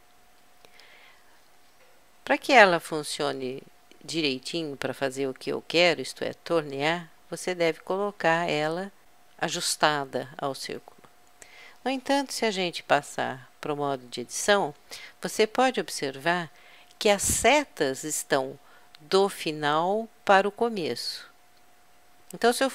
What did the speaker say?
Para que ela funcione direitinho para fazer o que eu quero, isto é, tornear, você deve colocar ela ajustada ao círculo. No entanto, se a gente passar para o modo de edição, você pode observar que as setas estão do final para o começo. Então, se eu